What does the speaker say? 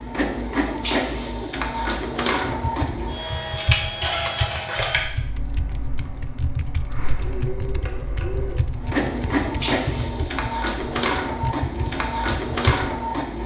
(no speech)